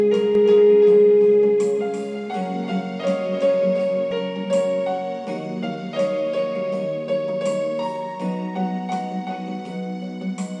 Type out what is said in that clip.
(no speech)